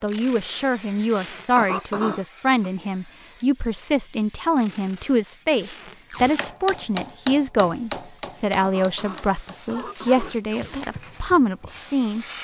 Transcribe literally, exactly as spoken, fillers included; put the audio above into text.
Though you assure him you are sorry to lose a friend in him, you persist in telling him to his face that it's fortunate he is going, said Alyosha breathlessly. Yesterday at that abominable scene,